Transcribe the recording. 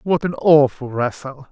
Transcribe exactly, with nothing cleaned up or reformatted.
What an awful wrestle.